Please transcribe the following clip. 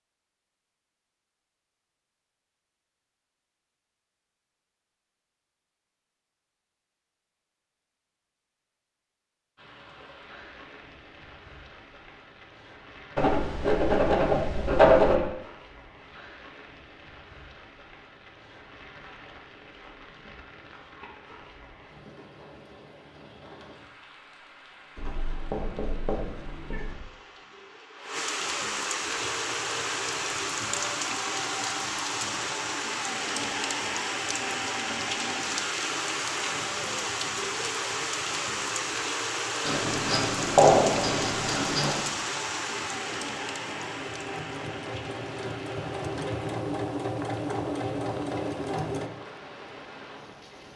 (no speech)